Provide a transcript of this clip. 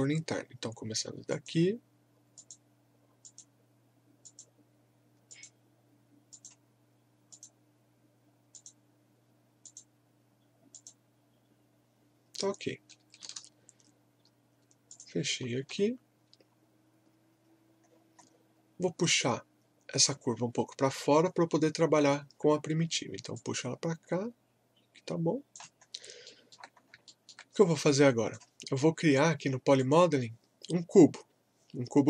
interno. Então, começando daqui. Tá ok. Fechei aqui. Vou puxar essa curva um pouco para fora para eu poder trabalhar com a primitiva. Então, puxo ela para cá, que tá bom. O que eu vou fazer agora? Eu vou criar aqui no Polymodeling um cubo